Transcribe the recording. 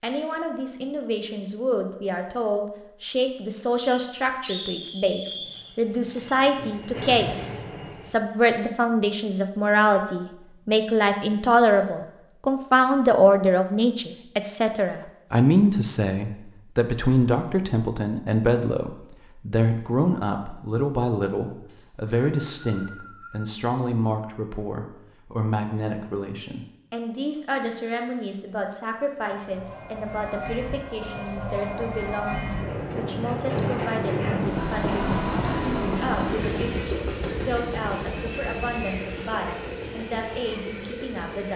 Any one of these innovations would, we are told, shake the social structure to its base, reduce society to chaos, subvert the foundations of morality, make life intolerable, confound the order of nature, etc. I mean to say that between Dr. Templeton and Bedloe, there had grown up, little by little, a very distinct and strongly marked rapport, or magnetic relation. And these are the ceremonies about sacrifices and about the purifications thereto belonging, which Moses provided from this country, mixed out with the priesthood, throws out a superabundance of bile, and thus aids in keeping up the